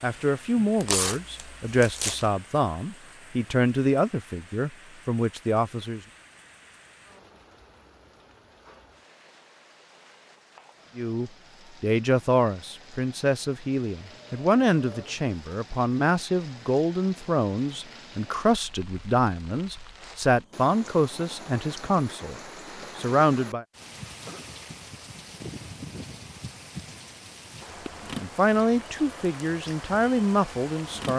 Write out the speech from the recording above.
After a few more words, addressed to Sab Tham, he turned to the other figure, from which the officers "You, Dejah Thoris, Princess of Helium." At one end of the chamber, upon massive golden thrones encrusted with diamonds, sat Thon Kosis and his consort, surrounded by... And finally, two figures entirely muffled in scarlet